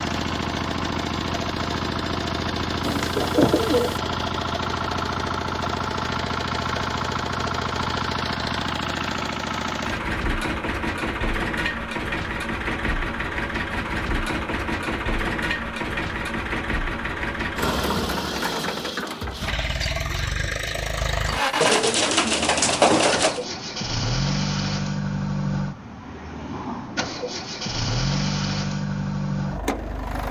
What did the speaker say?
(no speech)